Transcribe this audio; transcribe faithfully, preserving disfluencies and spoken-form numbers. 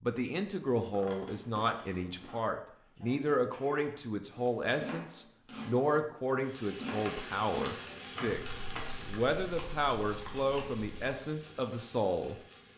But the integral whole is not in each part, neither according to its whole essence, nor according to its whole power. six. Whether the powers flow from the essence of the soul,